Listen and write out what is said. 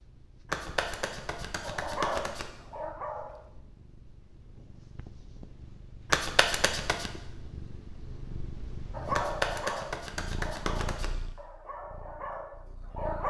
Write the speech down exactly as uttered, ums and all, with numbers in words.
(no speech)